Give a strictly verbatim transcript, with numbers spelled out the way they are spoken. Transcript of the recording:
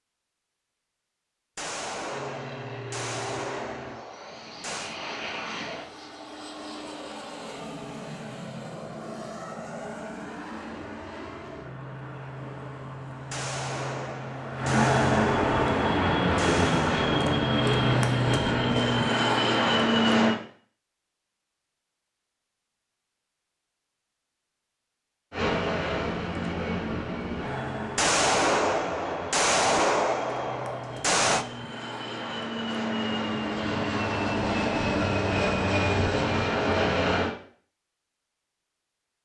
(no speech)